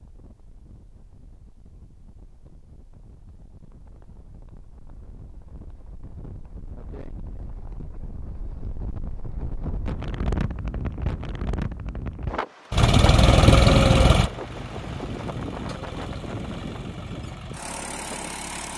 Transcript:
(no speech)